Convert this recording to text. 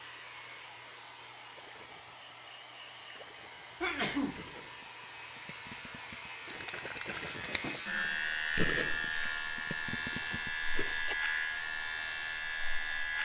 (no speech)